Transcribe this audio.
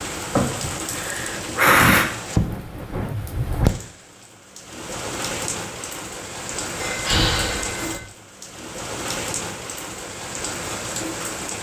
(no speech)